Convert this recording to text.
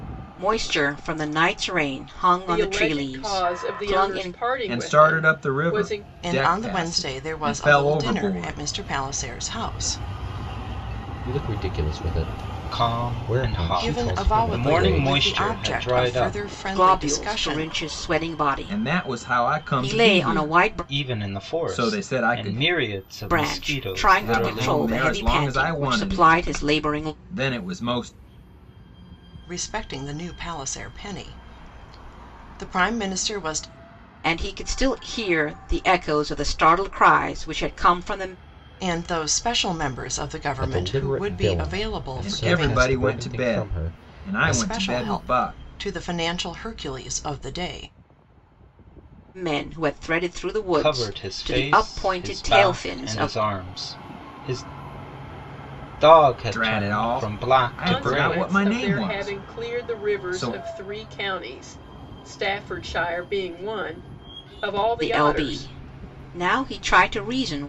Moisture from the night's rain hung on the tree leaves, clung in and started up the river. And on the Wednesday there was a little dinner at Mr. Palliser's house. You look ridiculous with it. Calm and hot. Given avowedly with the object of further friendly discussion. Globulus sweating body. And that was how I come to be lay on a white even in the forest. So they said I could myriads of mosquitoes trying to control the heavy panting which supplied his laboring. Then it was most respecting the new Palliser penny. The Prime Minister was, and he could still hear the echoes of the startled cries which had come from them, and those special members of the government who would be available for giving everybody went to bed, and I went to bed with Buck, to the financial Hercules of the day. Men who had threaded through the woods covered his to face, the up-pointed tail fins of his arms. His dog had turned from black to gray. I forgot what my name was. Having cleared the rivers of 3 counties, Staffordshire being one, of all the otters. LB. Now he tried to reason